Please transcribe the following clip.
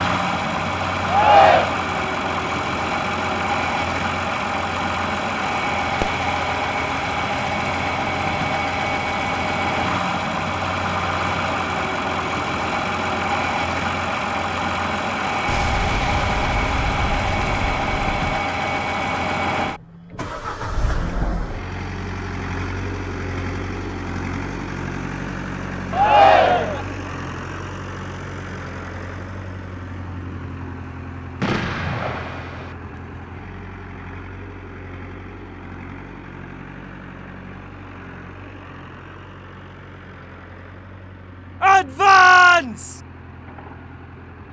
Advance!